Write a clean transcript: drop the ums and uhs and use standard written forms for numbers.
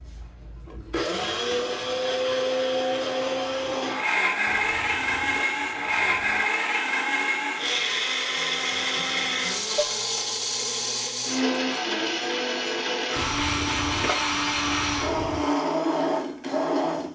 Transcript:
(no speech)